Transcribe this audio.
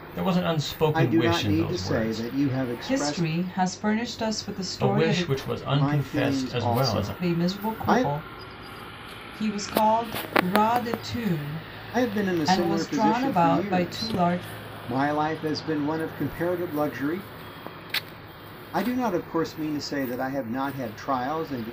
There was an unspoken wish in those words. History has furnished us with a story. A wish which was unconfessed as well as a miserable cripple. He was called Ra de Thun, and was drawn about by 2 large... My life has been one of comparative luxury. I do not, of course, mean to say that I have not had trials and...